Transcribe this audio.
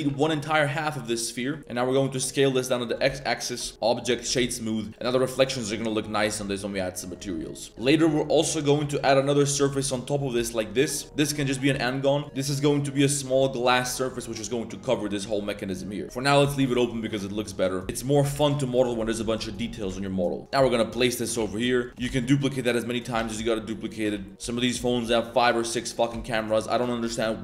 one entire half of this sphere. And now we're going to scale this down to the x-axis, object shade smooth, and now the reflections are going to look nice on this when we add some materials. Later, we're also going to add another surface on top of this like this. This can just be an angon. This is going to be a small glass surface which is going to cover this whole mechanism here. For now, let's leave it open because it looks better. It's more fun to model when there's a bunch of details on your model. Now we're going to place this over here. You can duplicate that as many times as you got to duplicate it. Some of these phones have 5 or 6 fucking cameras. I don't understand